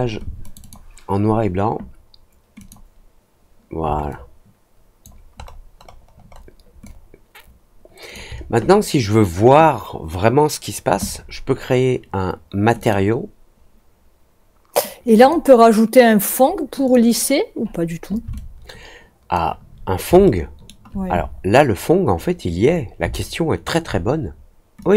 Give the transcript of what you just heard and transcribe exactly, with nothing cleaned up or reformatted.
en noir et blanc. Voilà. Maintenant, si je veux voir vraiment ce qui se passe, je peux créer un matériau. Et là, on peut rajouter un fond pour lisser ou pas du tout? Ah, un fond. Ouais. Alors là, le fond, en fait, il y est. La question est très très bonne.